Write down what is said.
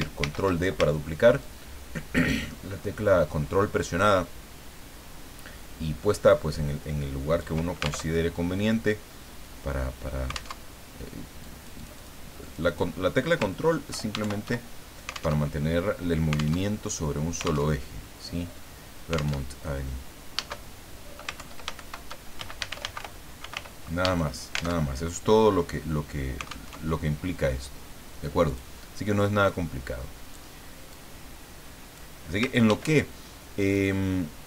control D para duplicar, la tecla control presionada y puesta pues en el lugar que uno considere conveniente para la tecla control simplemente para mantener el movimiento sobre un solo eje, ¿sí? Vermont Avenue. Nada más, eso es todo lo que implica esto, ¿de acuerdo? Así que no es nada complicado. Así que en lo que